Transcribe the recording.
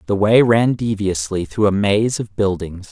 The way ran deviously through a maze of buildings.